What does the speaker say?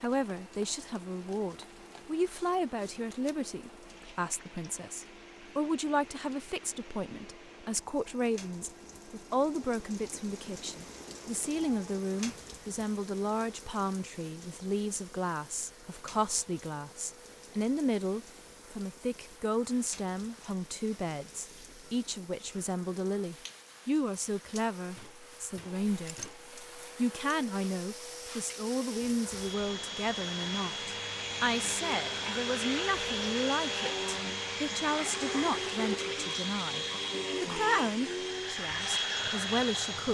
However, they should have a reward. Will you fly about here at liberty? Asked the princess. Or would you like to have a fixed appointment as court ravens with all the broken bits from the kitchen? The ceiling of the room resembled a large palm tree with leaves of glass, of costly glass, and in the middle, from a thick golden stem, hung 2 beds, each of which resembled a lily. You are so clever, said the reindeer. You can, I know, twist all the winds of the world together in a knot. I said there was nothing like it, which Alice did not venture to deny. The crown, she asked, as well as she could.